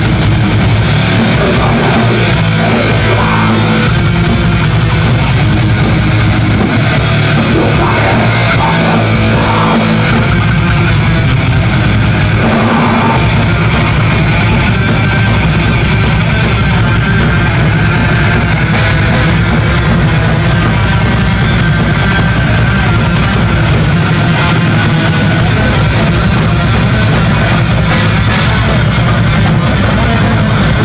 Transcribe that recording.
(no speech)